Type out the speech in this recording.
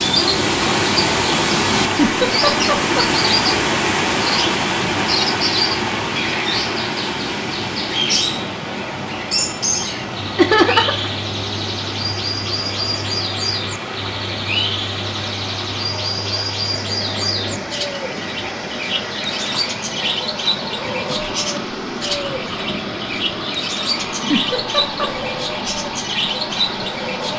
(no speech)